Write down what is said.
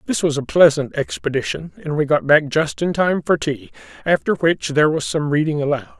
This was a pleasant expedition, and we got back just in time for tea, after which there was some reading aloud.